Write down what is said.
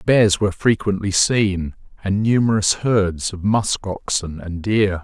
Bears were frequently seen, and numerous herds of musk oxen and deer.